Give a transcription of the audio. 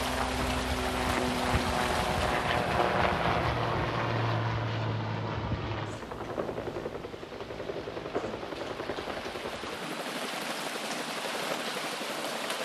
(no speech)